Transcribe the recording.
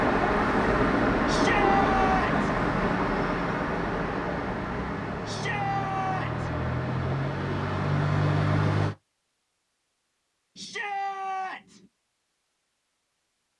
Shit!